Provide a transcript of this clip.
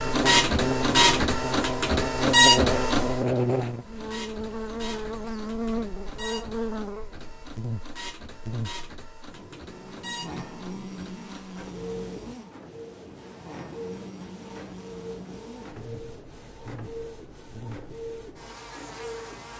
(no speech)